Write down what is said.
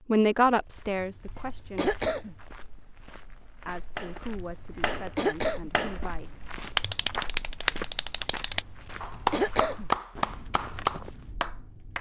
When they got upstairs, the question as to who was to be president and who vice